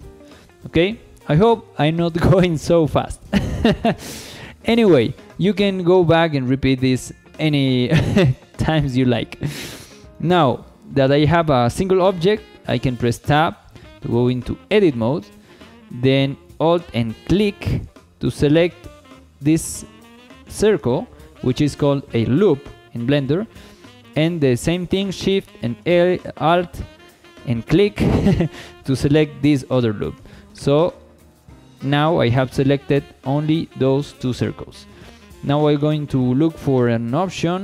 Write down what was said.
Okay, I hope I'm not going so fast. Anyway, you can go back and repeat this any times you like. Now that I have a single object, I can press tab to go into edit mode, then alt and click to select this circle, which is called a loop in Blender, and the same thing, shift and alt and click to select this other loop. So now I have selected only those two circles. Now I'm going to look for an option